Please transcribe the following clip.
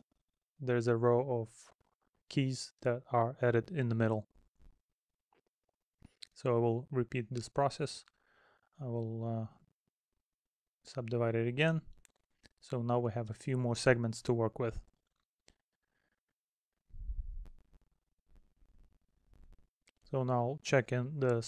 there's a row of keys that are added in the middle. So I will repeat this process. I will subdivide it again. So now we have a few more segments to work with. So now check in the